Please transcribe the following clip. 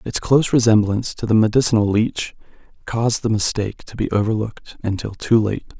Its close resemblance to the medicinal leech caused the mistake to be overlooked until too late.